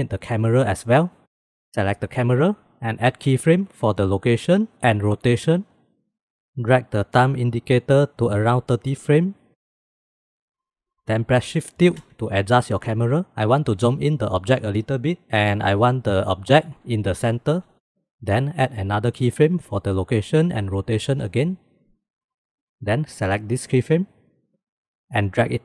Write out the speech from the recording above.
the camera as well. Select the camera and add keyframe for the location and rotation. Drag the time indicator to around 30 frames. Then press Shift Tilt to adjust your camera. I want to zoom in the object a little bit and I want the object in the center. Then add another keyframe for the location and rotation again. Then select this keyframe and drag it